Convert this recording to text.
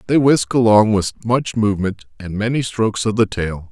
They whisk along with much movement and many strokes of the tail.